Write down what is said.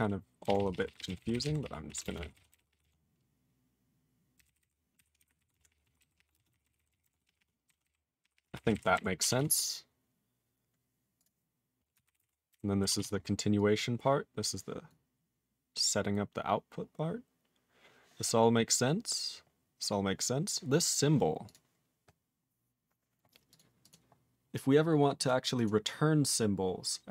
kind of all a bit confusing, but I'm just gonna... I think that makes sense. And then this is the continuation part. This is the setting up the output part. This all makes sense. This all makes sense. This symbol, if we ever want to actually return symbols